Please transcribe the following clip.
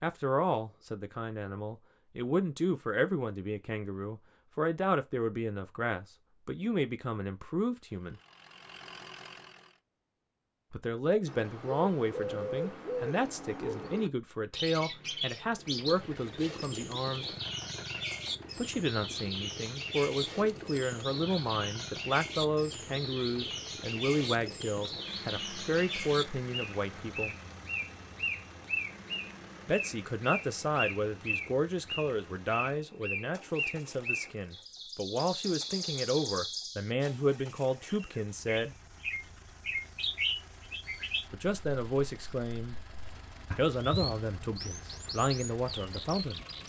"After all," said the kind animal, "it wouldn't do for everyone to be a kangaroo, for I doubt if there would be enough grass. But you may become an improved human." "But their legs bend the wrong way for jumping, and that stick isn't any good for a tail, and it has to be worked with those big clumsy arms." But she did not say anything, for it was quite clear in her little mind that blackfellows, kangaroos, and Willy Wagtail had a very poor opinion of white people. Betsy could not decide whether these gorgeous colors were dyes or the natural tints of the skin, but while she was thinking it over, the man who had been called Tubekins said... But just then a voice exclaimed, "Here's another of them Tubekins, lying in the water of the fountain.